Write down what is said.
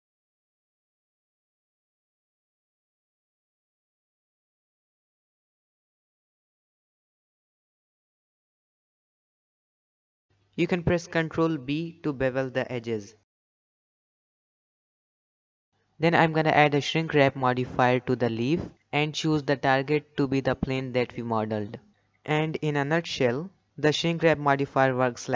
You can press Ctrl B to bevel the edges. Then I'm gonna add a shrink wrap modifier to the leaf and choose the target to be the plane that we modeled. And in a nutshell, the shrink wrap modifier works like